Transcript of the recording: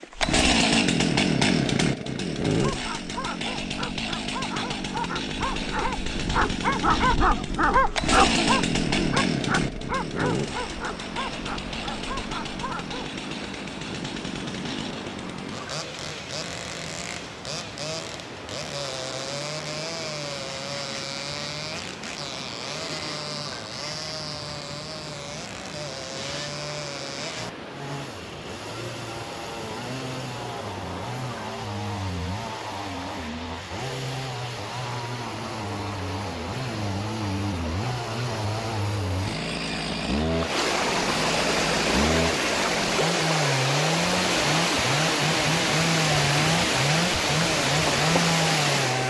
(no speech)